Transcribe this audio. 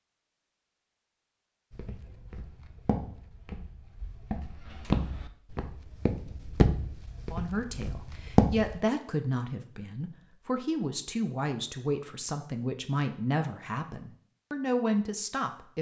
on her tail. Yet that could not have been, for he was too wise to wait for something which might never happen, or know when to stop